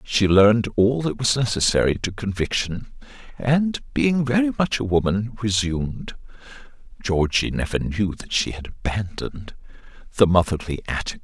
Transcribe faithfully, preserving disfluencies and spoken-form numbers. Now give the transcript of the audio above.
She learned all that was necessary to conviction, and, being very much a woman, resumed. Georgie never knew that she had abandoned the motherly attic